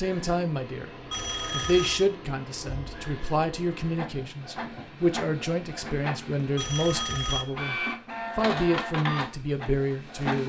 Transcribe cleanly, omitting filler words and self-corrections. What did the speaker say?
same time, my dear, if they should condescend to reply to your communications, which our joint experience renders most improbable, far be it from me to be a barrier to your